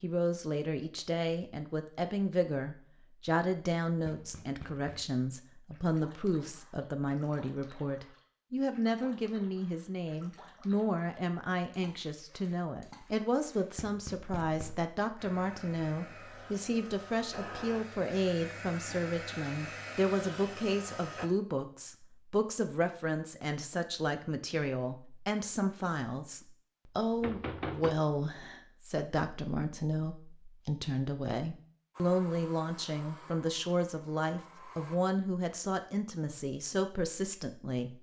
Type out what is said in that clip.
He rose later each day and with ebbing vigor jotted down notes and corrections upon the proofs of the Minority Report. You have never given me his name, nor am I anxious to know it. It was with some surprise that Dr. Martineau received a fresh appeal for aid from Sir Richmond. There was a bookcase of blue books, books of reference and such like material, and some files. "Oh, well," said Dr. Martineau, and turned away, lonely launching from the shores of life of one who had sought intimacy so persistently